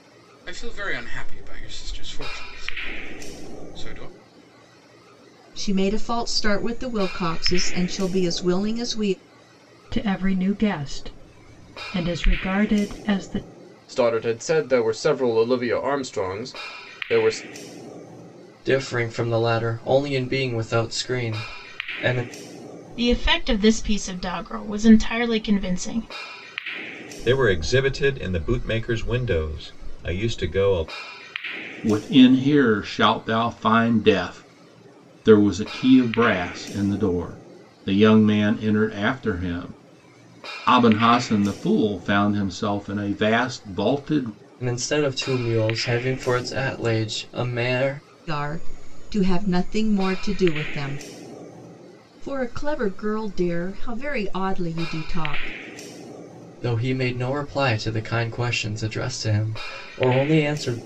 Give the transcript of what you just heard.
I feel very unhappy about your sister's fortune. So do I. She made a false start with the Wilcoxes, and she'll be as willing as we to every new guest, and is regarded as the... Stoddard had said there were several Olivia Armstrongs. There were... differing from the latter, only in being without screen. And... the effect of this piece of doggerel was entirely convincing. They were exhibited in the bootmaker's windows. I used to go... Within here shalt thou find death. There was a key of brass in the door. The young man entered after him. Aben Hassan the fool found himself in a vast vaulted... and instead of 2 mules having for its attelage a mare... to have nothing more to do with them. For a clever girl, dear, how very oddly you do talk. Though he made no reply to the kind questions addressed to him, or only answered